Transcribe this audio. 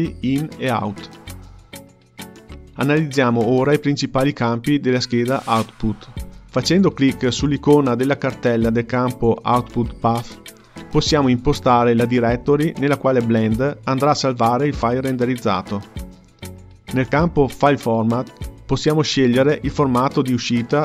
in e out. Analizziamo ora i principali campi della scheda Output. Facendo clic sull'icona della cartella del campo Output Path, possiamo impostare la directory nella quale Blend andrà a salvare il file renderizzato. Nel campo File Format possiamo scegliere il formato di uscita